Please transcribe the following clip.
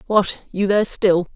What, you there still?